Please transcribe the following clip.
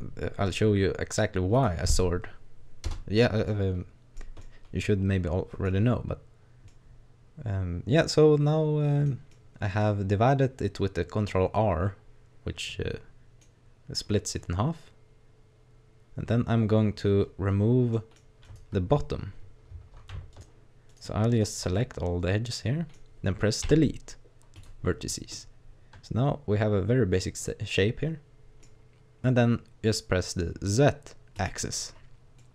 I'll show you exactly why a sword. Yeah, you should maybe already know, but yeah. So now I have divided it with the Control R, which splits it in half, and then I'm going to remove the bottom. So I'll just select all the edges here, then press delete vertices. So now we have a very basic shape here, and then just press the Z axis.